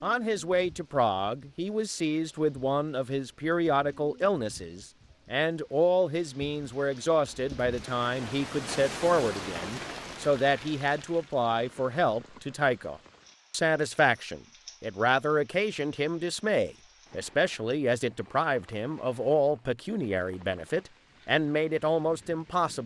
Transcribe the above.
On his way to Prague, he was seized with one of his periodical illnesses, and all his means were exhausted by the time he could set forward again, so that he had to apply for help to Tycho. Satisfaction. It rather occasioned him dismay, especially as it deprived him of all pecuniary benefit, and made it almost impossible